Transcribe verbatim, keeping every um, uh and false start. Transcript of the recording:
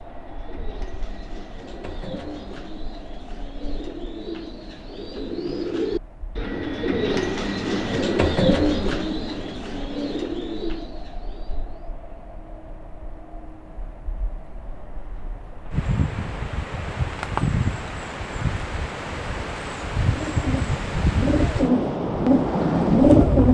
(no speech)